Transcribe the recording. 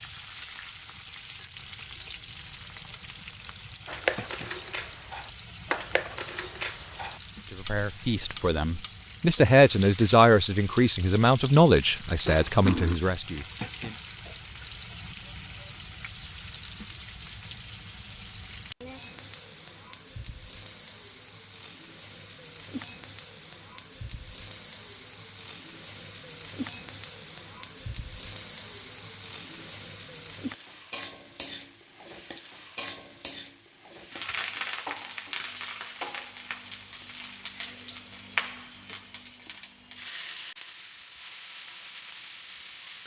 To prepare a feast for them. Mr. Hareton is desirous of increasing his amount of knowledge, I said, coming to his rescue.